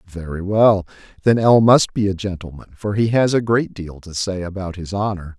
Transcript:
Very well. Then L must be a gentleman, for he has a great deal to say about his honor.